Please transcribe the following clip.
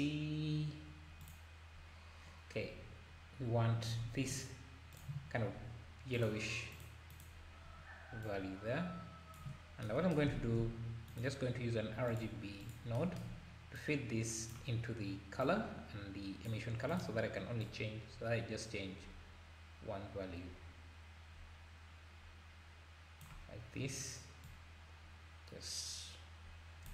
Okay, we want this kind of yellowish value there, and what I'm going to do, I'm just going to use an RGB node to feed this into the color and the emission color, so that I can only change, so that I just change one value like this. Just